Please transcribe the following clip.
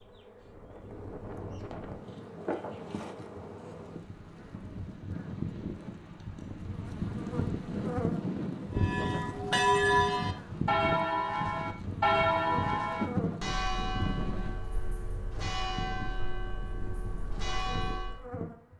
(no speech)